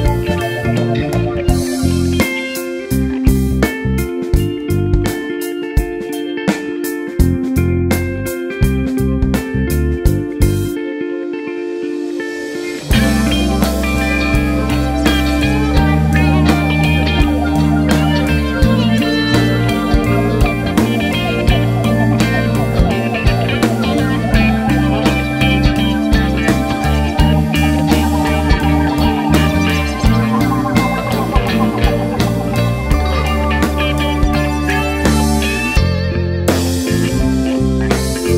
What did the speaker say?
(no speech)